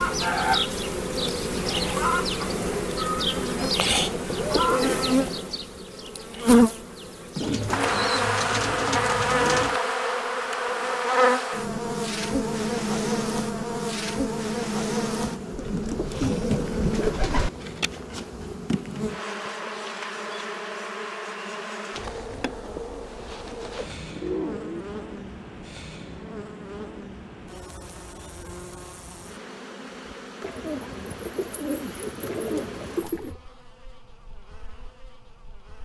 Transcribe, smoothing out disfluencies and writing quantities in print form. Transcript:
(no speech)